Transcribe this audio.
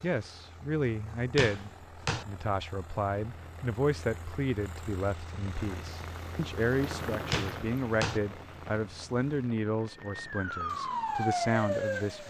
Yes, really, I did, Natasha replied, in a voice that pleaded to be left in peace. Each airy structure was being erected out of slender needles or splinters, to the sound of this